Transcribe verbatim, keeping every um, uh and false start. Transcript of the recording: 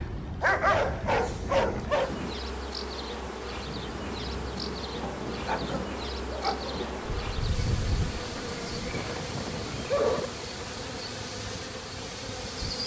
(no speech)